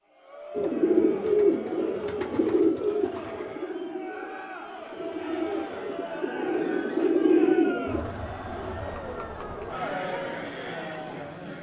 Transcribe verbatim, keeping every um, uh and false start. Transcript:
(no speech)